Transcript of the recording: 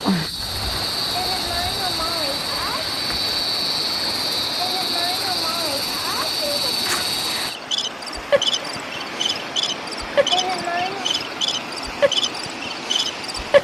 (no speech)